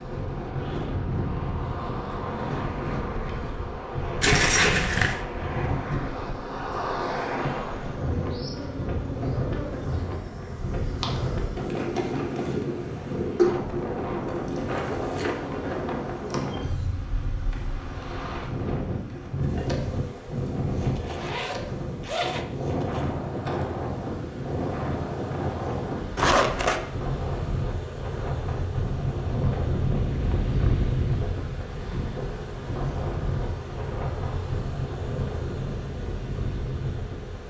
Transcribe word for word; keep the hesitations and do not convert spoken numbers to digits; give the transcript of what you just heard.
(no speech)